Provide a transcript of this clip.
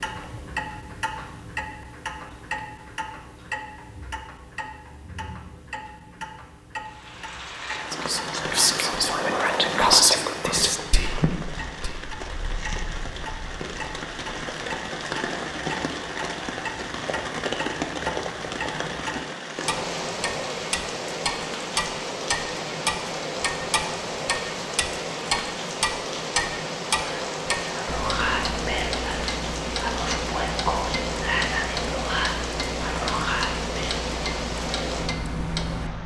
(no speech)